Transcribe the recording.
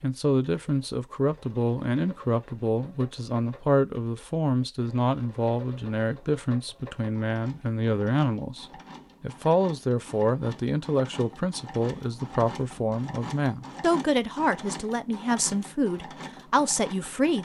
And so the difference of corruptible and incorruptible, which is on the part of the forms, does not involve a generic difference between man and the other animals. It follows, therefore, that the intellectual principle is the proper form of man. So good at heart as to let me have some food. I'll set you free,